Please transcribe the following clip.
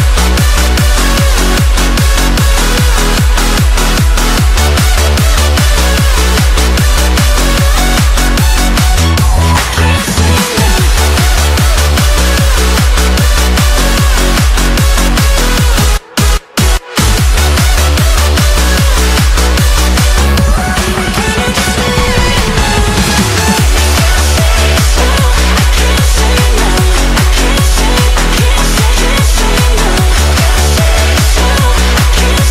(no speech)